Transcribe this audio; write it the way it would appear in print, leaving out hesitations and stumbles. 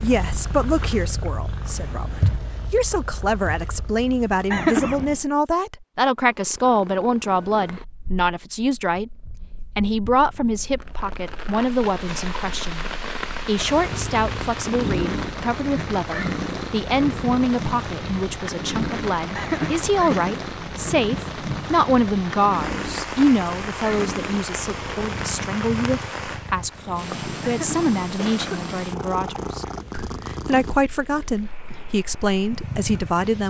Yes, but look here, Squirrel, said Robert. You're so clever at explaining about invisibleness and all that. That'll crack a skull, but it won't draw blood. Not if it's used right. And he brought from his hip pocket one of the weapons in question. A short, stout, flexible reed covered with leather, the end forming a pocket in which was a chunk of lead. Is he all right? Safe? Not one of them gauze, you know, the fellows that use a silk cord to strangle you with? Asked Tom, who had some imagination of writing garages. And I'd quite forgotten, he explained as he divided them